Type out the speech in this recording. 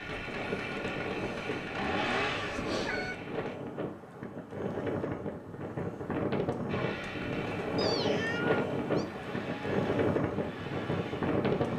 (no speech)